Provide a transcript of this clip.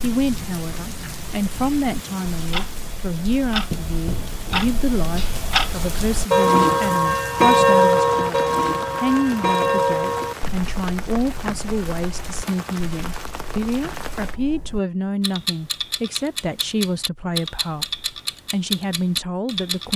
He went, however, and from that time onward, for year after year, lived the life of a persevering animal, crushed out of his pride, hanging about the gate and trying all possible ways to sneak in again. Ophelia appeared to have known nothing, except that she was to play a part, and she had been told that the